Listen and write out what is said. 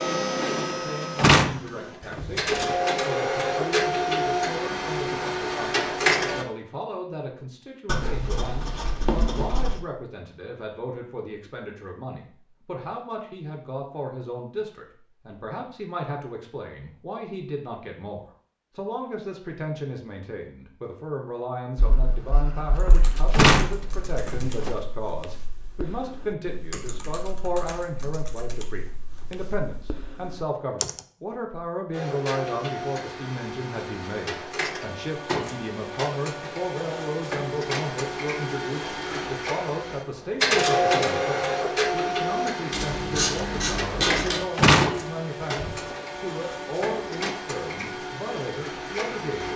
Okay, now we're using direct texting. So to clearly see the source and the potential context, it generally followed that a constituency for one lodge representative had voted for the expenditure of money, but how much he had got for his own district, and perhaps he might have to explain why he did not get more. So long as this pretension is maintained, with a firm reliance on that divine power which covers with its protection the just cause, we must continue to struggle for our inherent right to freedom, independence, and self-government. Water power being relied on before the steam engine had been made, and ships the medium of commerce before railroads and locomotives were introduced, it followed that the stations of the Southern plains were economically sensitive water power which ignored food manufacture, could, or in its turn, violated the obligations